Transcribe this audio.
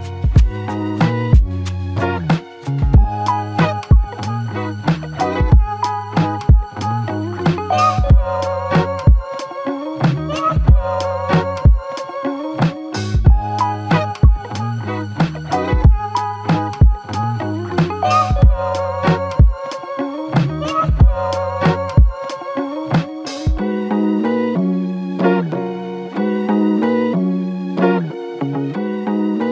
(no speech)